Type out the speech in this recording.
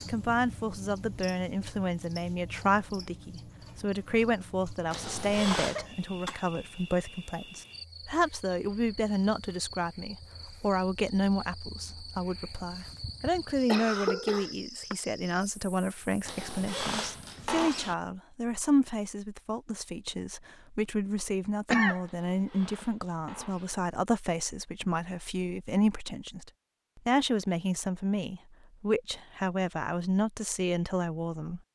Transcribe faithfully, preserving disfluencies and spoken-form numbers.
Combined forces of the burn and influenza made me a trifle dicky, so a decree went forth that I was to stay in bed until recovered from both complaints. Perhaps, though, it would be better not to describe me, or I will get no more apples, I would reply. I don't clearly know what a gilly is, he said in answer to one of Frank's explanations. Silly child, there are some faces with faultless features which would receive nothing more than an indifferent glance, while beside other faces which might have few, if any, pretensions. Now she was making some for me, which, however, I was not to see until I wore them.